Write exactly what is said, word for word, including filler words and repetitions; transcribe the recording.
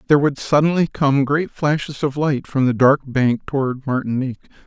there would suddenly come great flashes of light from the dark bank toward Martinique.